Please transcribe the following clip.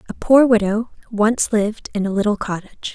A poor widow once lived in a little cottage.